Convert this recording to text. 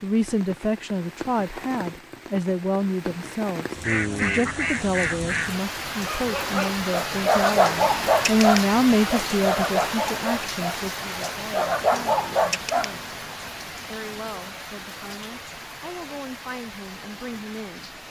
The recent defection of the tribe had, as they well knew themselves, subjected the Delawares to much reproach among their French allies, and were now made to feel that their future actions would be regarded. Very well, said the farmer. I will go and find him and bring him in.